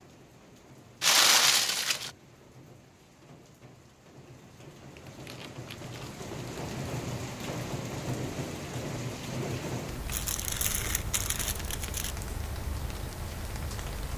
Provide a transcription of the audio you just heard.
(no speech)